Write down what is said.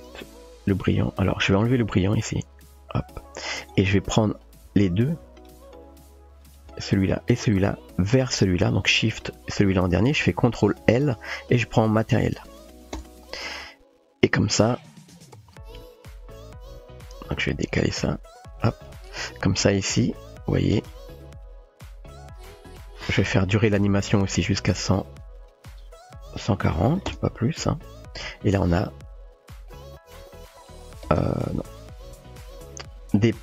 le brillant. Alors je vais enlever le brillant ici. Hop. Et je vais prendre les deux, celui-là et celui-là, vers celui-là. Donc Shift, celui-là en dernier. Je fais CTRL L et je prends matériel. Et comme ça, donc je vais décaler ça. Hop. Comme ça ici, vous voyez. Je vais faire durer l'animation aussi jusqu'à 140, pas plus. Hein. Et là on a non, des